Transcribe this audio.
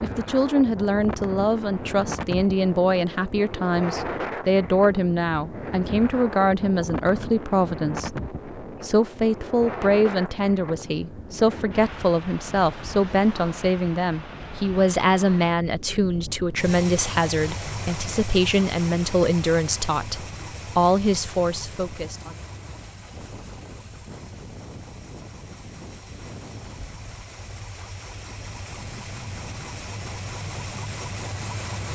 If the children had learned to love and trust the Indian boy in happier times, they adored him now, and came to regard him as an earthly providence. So faithful, brave, and tender was he, so forgetful of himself, so bent on saving them. He was as a man attuned to a tremendous hazard, anticipation and mental endurance taut. All his force focused on